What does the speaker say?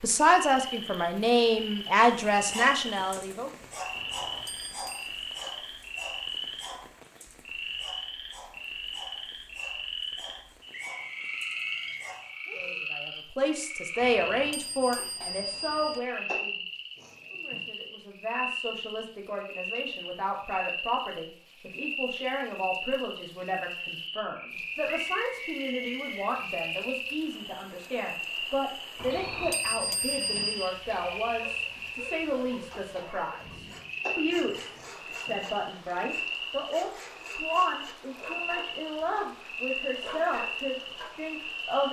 Besides asking for my name, address, nationality, vote. Did I have a place to stay arranged for? And if so, where in Sweden? It was a vast socialistic organization without private property, with equal sharing of all privileges were never confirmed. That the science community would want Benda was easy to understand, but that it could outbid the New York Bell was, to say the least, a surprise. "You," said Button Bright, "the old swan is too much in love with herself to think of